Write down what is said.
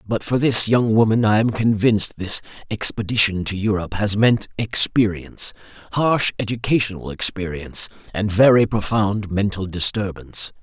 But for this young woman, I am convinced this expedition to Europe has meant experience, harsh educational experience, and very profound mental disturbance.